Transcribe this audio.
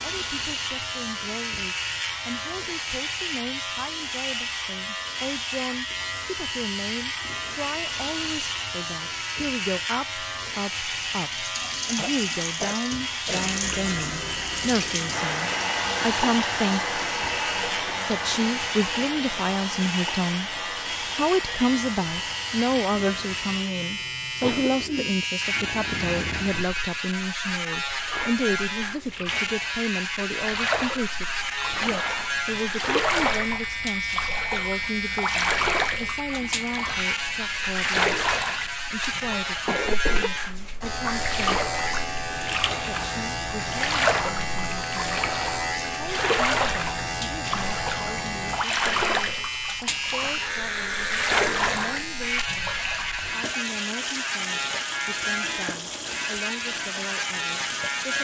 other people shuffling slowly and holding poster names high in their thing. Hey John, keep up your name. Try always for that. Here we go up, up, up. And here we go down, down, their name. Nursery song. I can't think, said she, with gloomy defiance in her tone, how it comes about. No others were coming in, so he lost the interest of the capital he had locked up in missionary. Indeed, it was difficult to get payment for the orders completed, yet there was the constant drain of expenses for working the business. The silence around her struck her at last, and she quieted herself to listen. I can't think, said she, with gloomy defiance in her tone, how it comes about. Dear John told me you said that your pastoral travel was many days back, passing the American flag, which went down, along with several others.